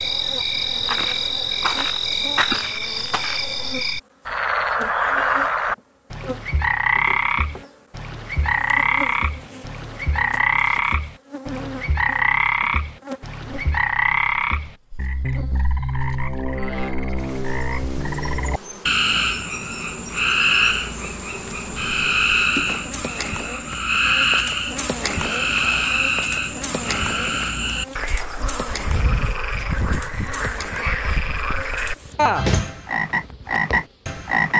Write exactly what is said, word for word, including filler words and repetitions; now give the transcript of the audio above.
Ah.